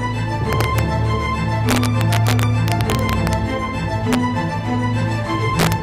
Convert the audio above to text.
(no speech)